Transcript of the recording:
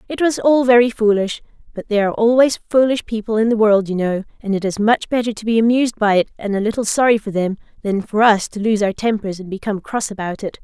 It was all very foolish, but there are always foolish people in the world, you know, and it is much better to be amused by it and a little sorry for them than for us to lose our tempers and become cross about it.